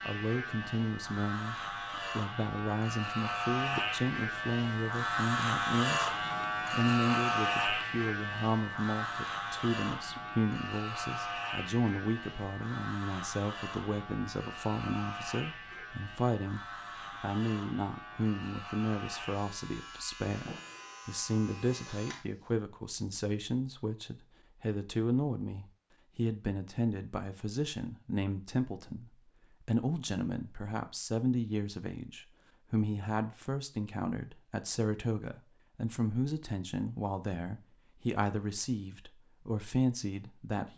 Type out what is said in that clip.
A low, continuous murmur, like that arising from a full but gently flowing river, came to my ears, intermingled with the peculiar hum of multitudinous human voices. I joined the weaker party, arming myself with the weapons of a fallen officer, and fighting, I knew not whom, with the nervous ferocity of despair. This seemed to dissipate the equivocal sensations which had hitherto annoyed me. He had been attended by a physician named Templeton, an old gentleman, perhaps 70 years of age, whom he had first encountered at Saratoga, and from whose attention, while there, he either received or fancied that